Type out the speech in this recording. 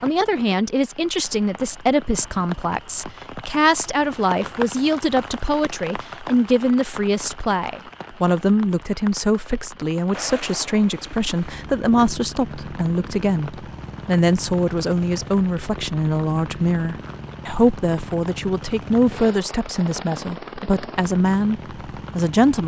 On the other hand, it is interesting that this Oedipus complex, cast out of life, was yielded up to poetry and given the freest play. One of them looked at him so fixedly and with such a strange expression that the master stopped and looked again, and then saw it was only his own reflection in a large mirror. I hope, therefore, that you will take no further steps in this matter, but as a man, as a gentleman,